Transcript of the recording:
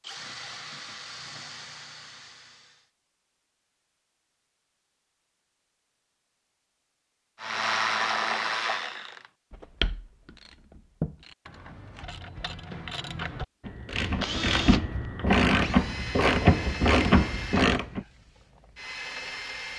(no speech)